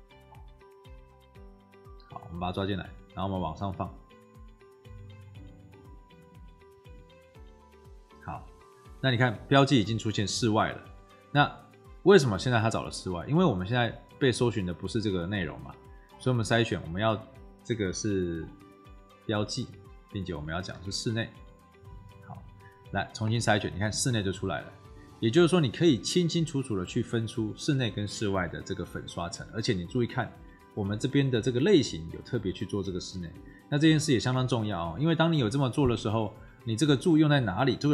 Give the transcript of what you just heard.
好，我们把它抓进来，然后我们往上放。好，那你看标记已经出现室外了。那为什么现在它找了室外？因为我们现在被搜寻的不是这个内容嘛，所以我们筛选我们要这个是标记，并且我们要讲是室内。好，来重新筛选，你看室内就出来了。也就是说，你可以清清楚楚的去分出室内跟室外的这个粉刷层，而且你注意看，我们这边的这个类型有特别去做这个室内。那这件事也相当重要哦，因为当你有这么做的时候，你这个注用在哪里，